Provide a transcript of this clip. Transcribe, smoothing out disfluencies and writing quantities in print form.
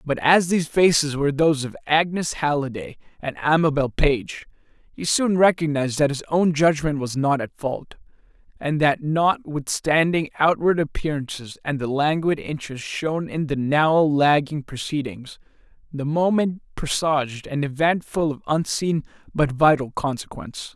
But as these faces were those of Agnes Halliday and Amabel Page, he soon recognized that his own judgment was not at fault, and that notwithstanding outward appearances and the languid interest shown in the now lagging proceedings, the moment presaged an event full of unseen but vital consequence.